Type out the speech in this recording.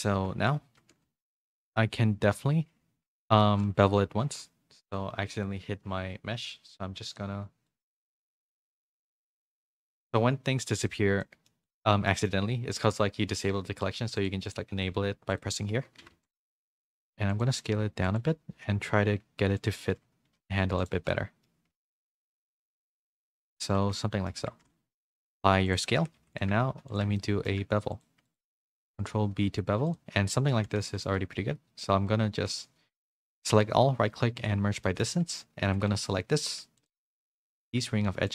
So now I can definitely bevel it once. So I accidentally hit my mesh. So I'm just gonna. So when things disappear accidentally, it's because like you disabled the collection, so you can just like enable it by pressing here. And I'm gonna scale it down a bit and try to get it to fit handle a bit better. So something like so. Apply your scale, and now let me do a bevel. Control B to bevel, and something like this is already pretty good. So I'm gonna just select all, right click and merge by distance, and I'm gonna select this ring of edges.